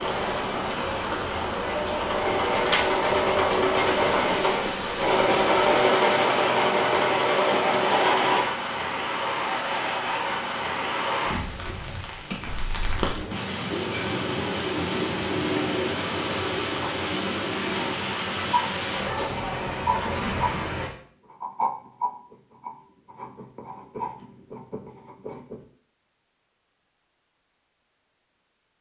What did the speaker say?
(no speech)